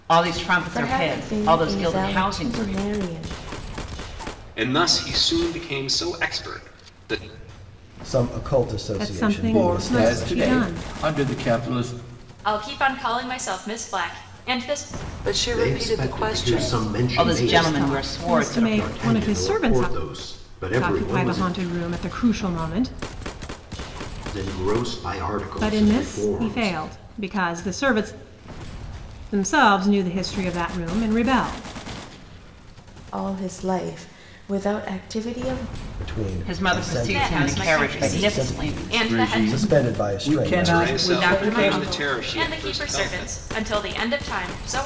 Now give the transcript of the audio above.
All these trumpets are his. All those gilded housings are his. And thus he soon became so expert that some occult association something must be done under the capitalist. I'll keep on calling myself Miss Black. And this. But she repeated the question. All those gentlemen wear swords to make one of his servants occupy the haunted room at the crucial moment. Engrossed by articles. But in this, he failed because the servants themselves knew the history of that room and rebelled. All his life, without activity of his mother proceeds him in a carriage magnificently, and the head suspended by a string. We cannot, with the terror she and the keeper servants until the end of time. So